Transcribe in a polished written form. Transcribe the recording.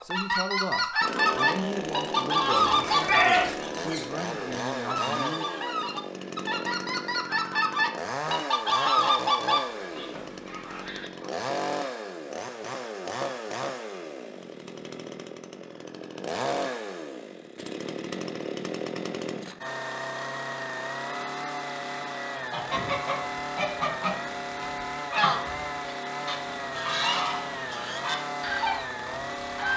So he traveled off, and when he had walked a little way he saw a witch who was running around like a mule.